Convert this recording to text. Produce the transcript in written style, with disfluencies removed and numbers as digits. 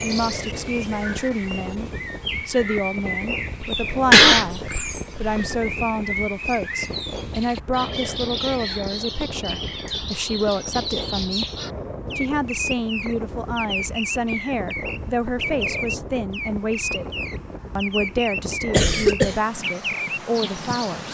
"You must excuse my intruding, ma'am," said the old man, with a polite bow, "but I'm so fond of little folks, and I've brought this little girl of yours a picture, if she will accept it from me." She had the same beautiful eyes and sunny hair, though her face was thin and wasted. "No one would dare to steal either the basket or the flowers."